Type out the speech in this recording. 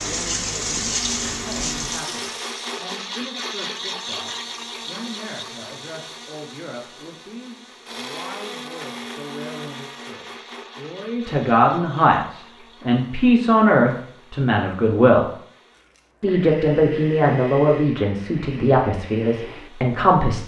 When America addressed old Europe with these wise words so rarely understood: "Glory to God in the highest, and peace on earth to men of good will." Egypt and Bohemia and the lower regions suited the atmospheres, encompassed